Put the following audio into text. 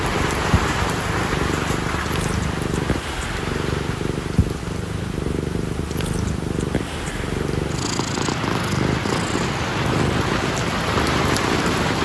(no speech)